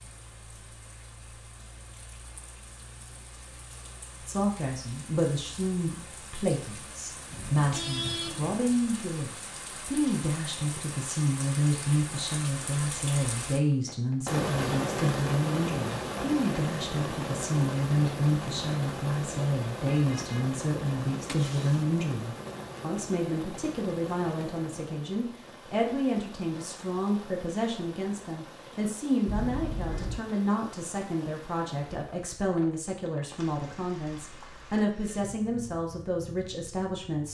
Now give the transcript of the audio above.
Sarcasm, but a shrewd playfulness, masking the throbbing joy. He dashed up to the scene where those beneath the shadow of glass lay, dazed and uncertain of its dimpled injury. He dashed up to the scene where those beneath the shadow of glass lay, dazed and uncertain of the extent of their own injury. Once made them particularly violent on this occasion, Edwy entertained a strong prepossession against them, and seemed on that account determined not to second their project of expelling the seculars from all the convents, and of possessing themselves of those rich establishments